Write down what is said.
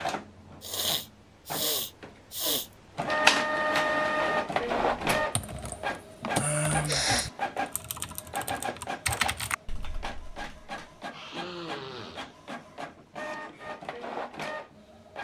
(no speech)